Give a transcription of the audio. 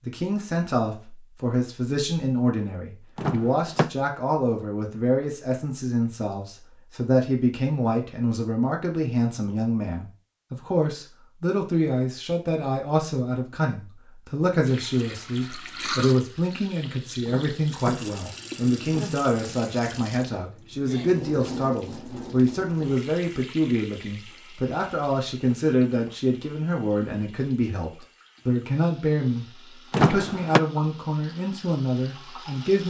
The king sent off for his physician in ordinary, who washed Jack all over with various essences and salves, so that he became white and was a remarkably handsome young man. Of course Little Three Eyes shut that eye also out of cunning, to look as if she were asleep, but it was blinking and could see everything quite well. When the king's daughter saw Jack my Hedgehog, she was a good deal startled, for he certainly was very peculiar looking, but after all she considered that she had given her word and it couldn't be helped. "Sir cannot bear me. He pushed me out of one corner into another, and gives